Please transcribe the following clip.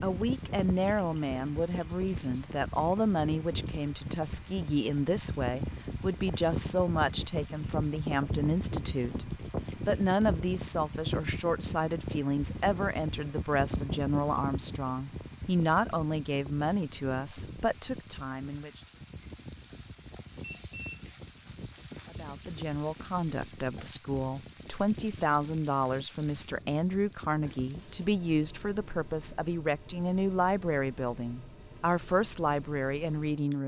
A weak and narrow man would have reasoned that all the money which came to Tuskegee in this way would be just so much taken from the Hampton Institute. But none of these selfish or short-sighted feelings ever entered the breast of General Armstrong. He not only gave money to us, but took time in which about the general conduct of the school. $20,000 from Mr. Andrew Carnegie to be used for the purpose of erecting a new library building. Our first library and reading room